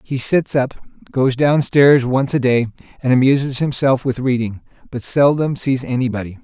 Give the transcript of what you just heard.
He sits up, goes downstairs once a day, and amuses himself with reading, but seldom sees anybody.